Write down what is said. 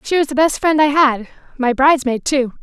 She was the best friend I had. My bridesmaid, too.